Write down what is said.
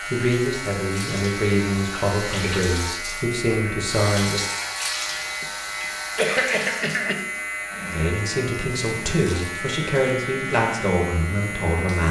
He breathed his heavily, and his breathing was caught by the breeze, who seemed to sigh. He seemed to think so too, for she carelessly glanced over him and told her man.